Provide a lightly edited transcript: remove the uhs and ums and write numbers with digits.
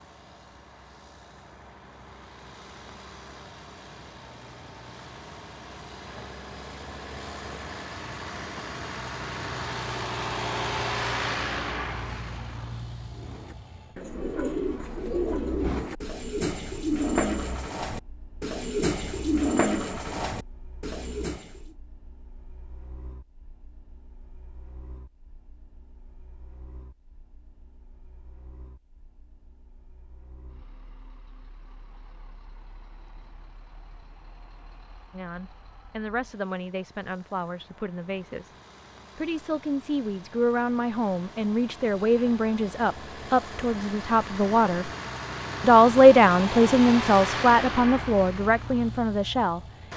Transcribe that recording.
On, and the rest of the money they spent on flowers to put in the vases. Pretty silken seaweeds grew around my home and reached their waving branches up towards the top of the water. Dolls lay down, placing themselves flat upon the floor directly in front of the shell,